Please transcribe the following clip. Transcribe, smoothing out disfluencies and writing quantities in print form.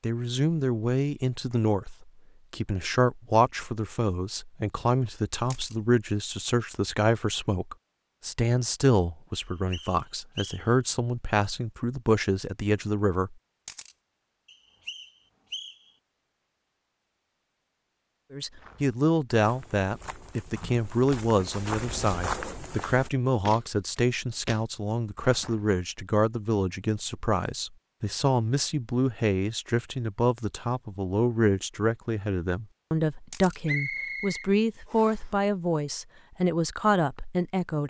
they resumed their way into the north, keeping a sharp watch for their foes and climbing to the tops of the ridges to search the sky for smoke. "Stand still," whispered Running Fox, as they heard someone passing through the bushes at the edge of the river. He had little doubt that, if the camp really was on the other side, the crafty Mohawks had stationed scouts along the crest of the ridge to guard the village against surprise. They saw a misty blue haze drifting above the top of a low ridge directly ahead of them. The sound of "Duck him" was breathed forth by a voice, and it was caught up and echoed